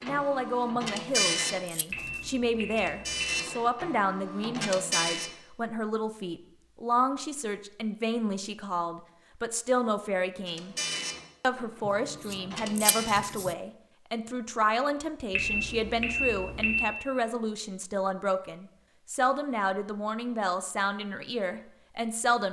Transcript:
Now will I go among the hills, said Annie. She may be there. So up and down the green hillsides went her little feet. Long she searched and vainly she called, but still no fairy came. Of her forest dream had never passed away, and through trial and temptation she had been true and kept her resolution still unbroken. Seldom now did the warning bells sound in her ear, and seldom